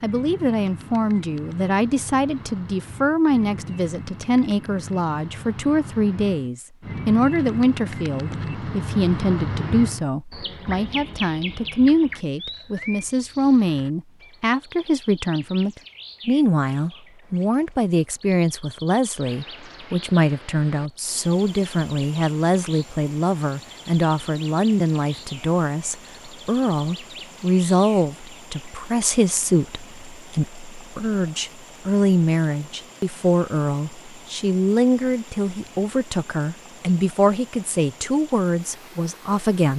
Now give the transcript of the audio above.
I believe that I informed you that I decided to defer my next visit to 10 Acres Lodge for 2 or 3 days, in order that Winterfield, if he intended to do so, might have time to communicate with Mrs. Romaine after his return from the... Meanwhile, warned by the experience with Leslie, which might have turned out so differently had Leslie played lover and offered London life to Doris, Earl resolved to press his suit and urge early marriage. Before Earl, she lingered till he overtook her, and before he could say 2 words, was off again.